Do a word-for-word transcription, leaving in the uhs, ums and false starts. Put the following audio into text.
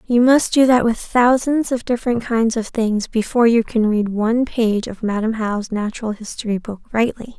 You must do that with thousands of different kinds of things before you can read one page of Madam How's natural history book rightly.